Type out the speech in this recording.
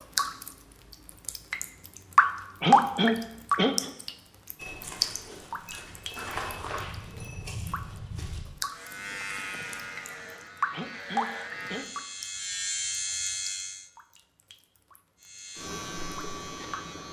(no speech)